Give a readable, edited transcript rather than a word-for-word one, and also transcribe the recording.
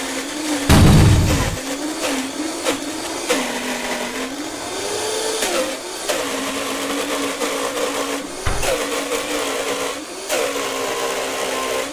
(no speech)